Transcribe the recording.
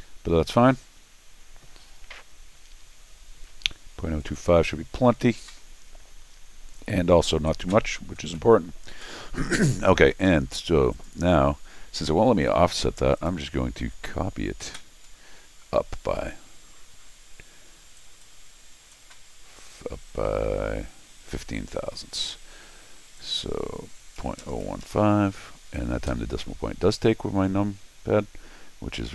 but that's fine. 0.025 should be plenty, and also not too much, which is important. Okay, and so now, since it won't let me offset that, I'm just going to copy it up by 15 thousandths. So 0.015, and that time the decimal point does take with my numpad, which is